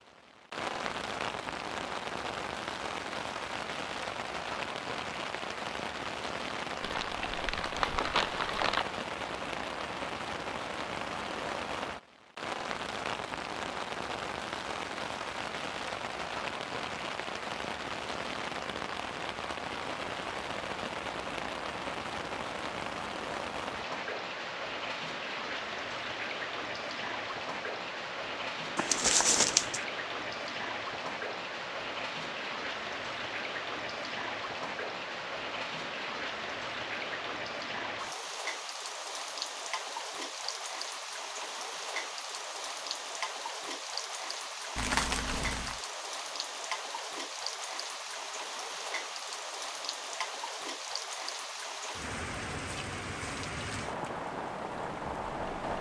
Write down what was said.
(no speech)